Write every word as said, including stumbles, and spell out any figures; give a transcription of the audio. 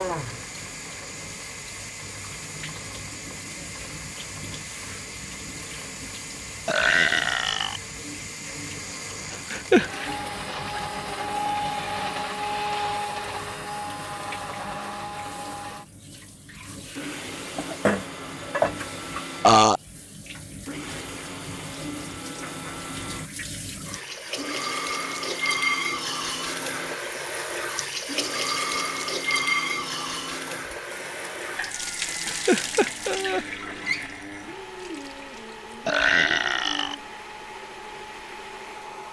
Uh,